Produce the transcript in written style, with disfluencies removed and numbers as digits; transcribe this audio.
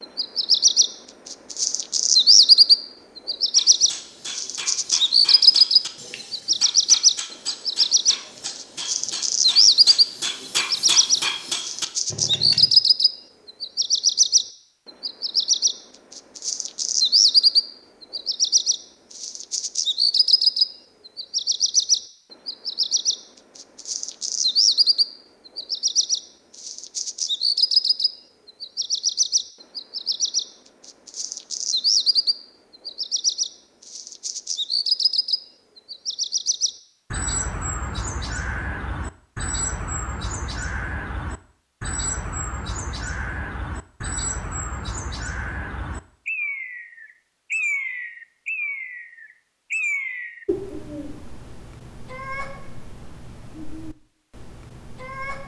(no speech)